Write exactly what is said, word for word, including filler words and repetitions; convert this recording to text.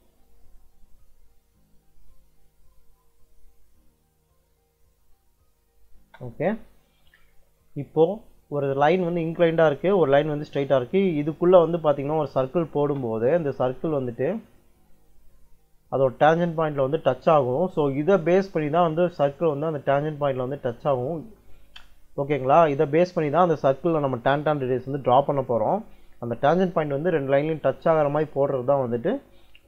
Okay, இப்போது ஒரு line வந்து இன்க்ளைண்டாக இருக்குது, ஒரு லைன் வந்து ஸ்ட்ரைட்டாக இருக்குது. இதுக்குள்ளே வந்து பார்த்திங்கன்னா ஒரு சர்க்கிள் போடும்போது இந்த சர்க்கிள் வந்துட்டு அதோட டேஞ்சன்ட் பாயிண்டில் வந்து டச் ஆகும். ஸோ இதை பேஸ் பண்ணி தான் வந்து சர்க்கிள் வந்து அந்த டேஞ்சன்ட் பாயிண்டில் வந்து டச் ஆகும். ஓகேங்களா, இதை பேஸ் பண்ணி தான் அந்த சர்க்கிளில் நம்ம tan tan radius வந்து ட்ரா பண்ண போகிறோம். அந்த டேஞ்சன்ட் பாயிண்ட் வந்து ரெண்டு லைன்லையும் டச் ஆகிற மாதிரி போடுறது தான் வந்துட்டு